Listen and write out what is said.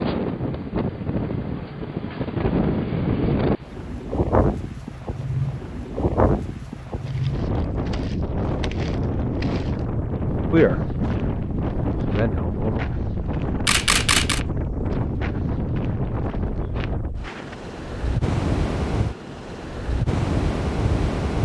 Where? Then no.